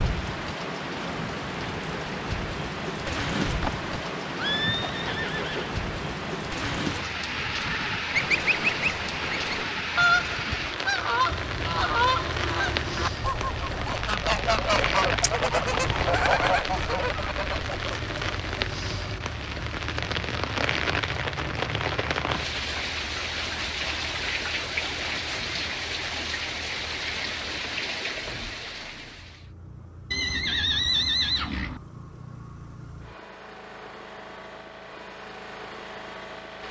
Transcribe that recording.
(no speech)